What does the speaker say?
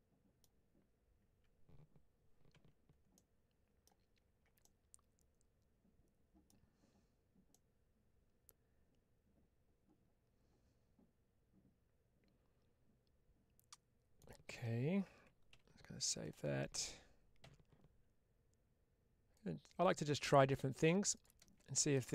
Okay, just going to save that. I like to just try different things and see if